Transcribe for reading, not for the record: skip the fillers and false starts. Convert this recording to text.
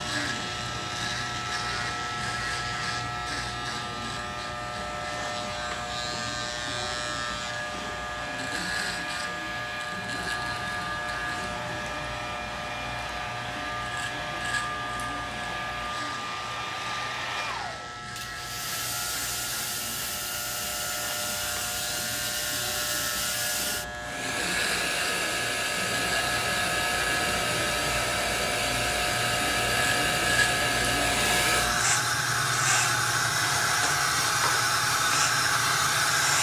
(no speech)